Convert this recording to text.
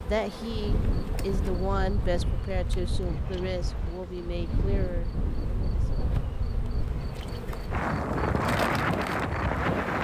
That he is the one best prepared to assume the risk will be made clearer.